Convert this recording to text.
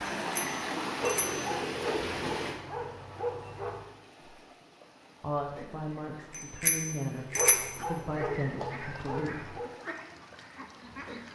By Mark's returning manner, goodbye, Sandy.